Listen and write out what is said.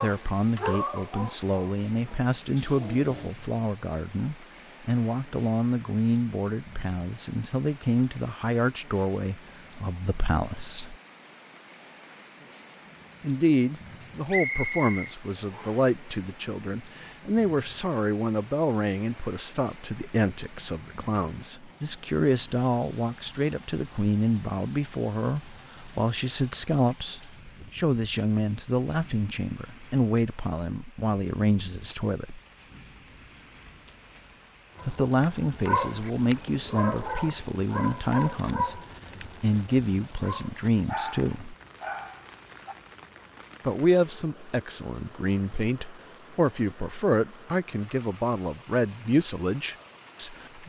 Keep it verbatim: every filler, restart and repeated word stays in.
Thereupon the gate opened slowly, and they passed into a beautiful flower garden, and walked along the green-bordered paths until they came to the high-arched doorway of the palace. Indeed, the whole performance was a delight to the children, and they were sorry when a bell rang and put a stop to the antics of the clowns. This curious doll walked straight up to the queen and bowed before her, while she said, "Scollops, show this young man to the laughing chamber, and wait upon him while he arranges his toilet. But the laughing faces will make you slumber peacefully when the time comes, and give you pleasant dreams, too." "But we have some excellent green paint, or if you prefer it, I can give a bottle of red mucilage.